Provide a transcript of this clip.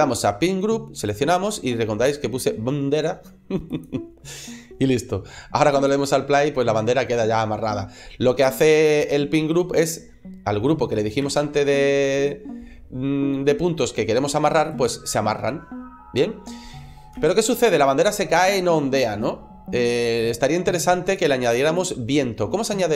Vamos a Pin Group, seleccionamos y recordáis que puse bandera y listo. Ahora cuando le demos al play, pues la bandera queda ya amarrada. Lo que hace el Pin Group es, al grupo que le dijimos antes de puntos que queremos amarrar, pues se amarran. Bien. Pero ¿qué sucede? La bandera se cae y no ondea, ¿no? Estaría interesante que le añadiéramos viento. ¿Cómo se añade